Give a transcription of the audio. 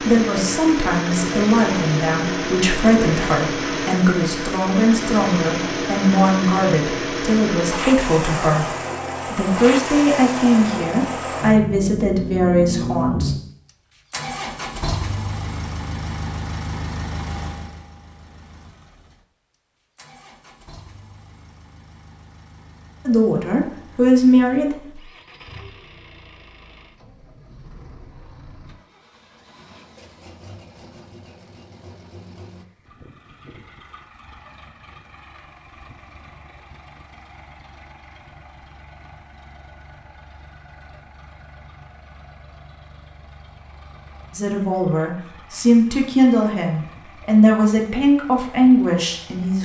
There was sometimes a light in them which frightened her, and grew stronger and stronger, and more unguarded, till it was hateful to her. The first day I came here, I visited various haunts. A daughter who is married. The revolver seemed to kindle him, and there was a pang of anguish in his